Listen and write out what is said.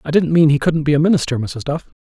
I didn't mean he couldn't be a minister, Mrs. Duff.